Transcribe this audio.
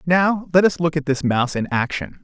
Now, let us look at this mouse in action.